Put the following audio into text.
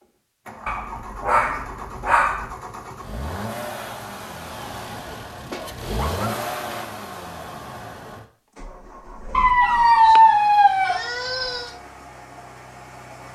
(no speech)